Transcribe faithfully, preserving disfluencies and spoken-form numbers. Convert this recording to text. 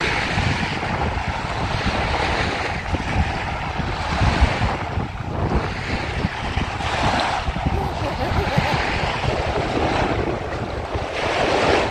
(no speech)